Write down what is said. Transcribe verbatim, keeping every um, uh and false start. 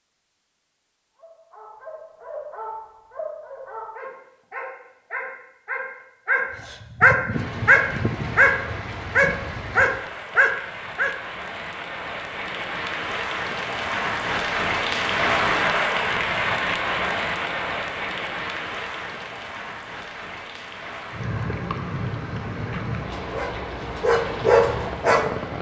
(no speech)